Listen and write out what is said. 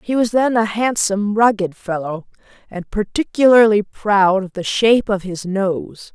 He was then a handsome, rugged fellow, and particularly proud of the shape of his nose.